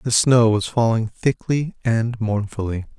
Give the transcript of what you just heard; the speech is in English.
The snow was falling thickly and mournfully.